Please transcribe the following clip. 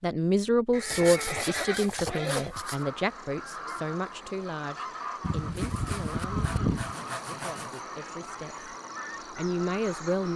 That miserable sword persisted in tripping her, and the jackboots, so much too large, evinced an alarming with every step. And you may as well